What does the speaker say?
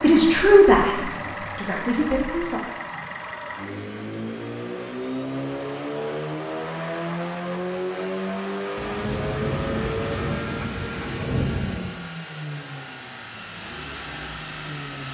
It is true that, directly he bid himself,